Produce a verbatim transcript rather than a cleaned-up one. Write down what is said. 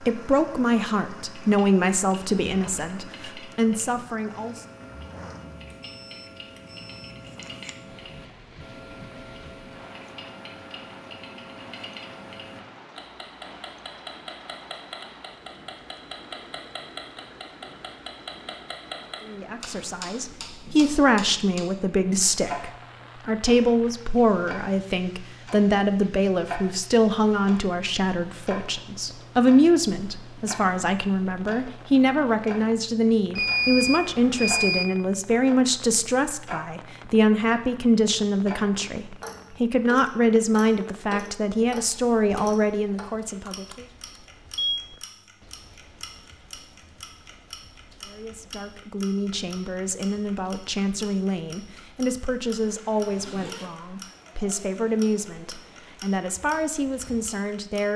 It broke my heart, knowing myself to be innocent, and suffering also. In the exercise, he thrashed me with a big stick. Our table was poorer, I think, than that of the bailiff who still hung on to our shattered fortunes. Of amusement, as far as I can remember, he never recognized the need. He was much interested in and was very much distressed by the unhappy condition of the country. He could not rid his mind of the fact that he had a story already in the courts of publication. Various dark, gloomy chambers in and about Chancery Lane, and his purchases always went wrong, his favorite amusement, and that as far as he was concerned, there